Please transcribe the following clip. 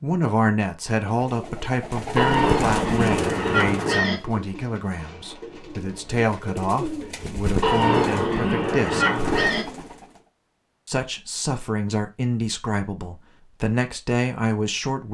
One of our nets had hauled up a type of very flat ray that weighed some 20 kilograms. With its tail cut off, it would have formed a perfect disc. Such sufferings are indescribable. The next day I was short